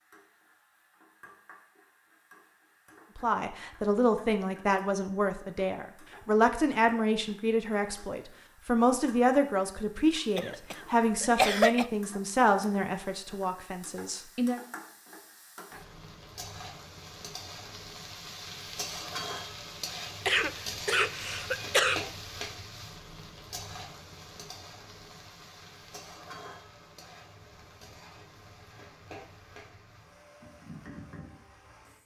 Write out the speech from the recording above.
Imply that a little thing like that wasn't worth a dare. Reluctant admiration greeted her exploit, for most of the other girls could appreciate it, having suffered many things themselves in their efforts to walk fences.